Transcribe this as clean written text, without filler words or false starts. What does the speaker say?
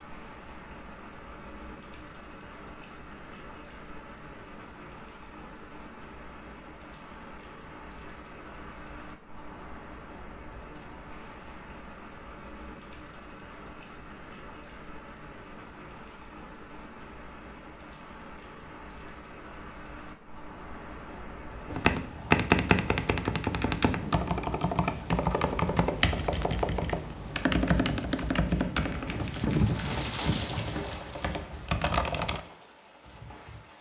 (no speech)